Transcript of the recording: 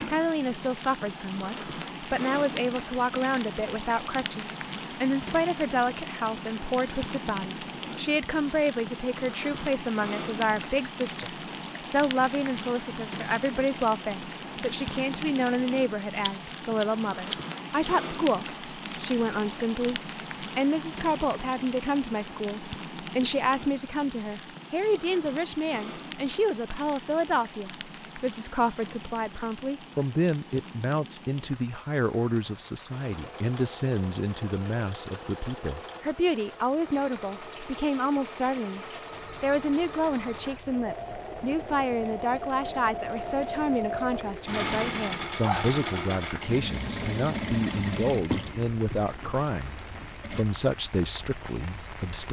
Catalina still suffered somewhat, but now was able to walk around a bit without crutches, and in spite of her delicate health and poor twisted body, she had come bravely to take her true place among us as our "big sister," so loving and solicitous for everybody's welfare that she came to be known in the neighborhood as "the little mother." "I taught school," she went on simply, "and Mrs. Carr Boldt happened to come to my school, and she asked me to come to her. Harry Deane's a rich man, and she was a Pell of Philadelphia," Mrs. Crawford supplied promptly. From them it mounts into the higher orders of society and descends into the mass of the people. Her beauty, always notable, became almost startling. There was a new glow in her cheeks and lips, new fire in the dark lashed eyes that were so charming a contrast to her bright hair. Some physical gratifications cannot be indulged in without crime. From such they strictly abstain.